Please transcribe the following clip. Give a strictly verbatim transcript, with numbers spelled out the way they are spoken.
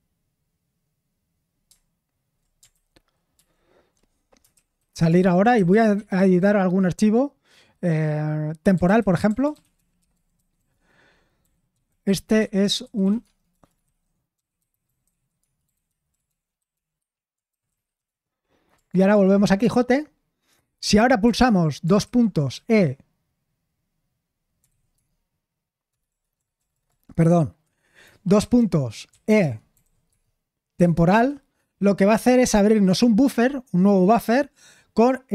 Salir ahora y voy a editar algún archivo eh, temporal, por ejemplo. Este es un... Y ahora volvemos a Quijote. Si ahora pulsamos dos puntos E, perdón, dos puntos E temporal, lo que va a hacer es abrirnos un buffer, un nuevo buffer con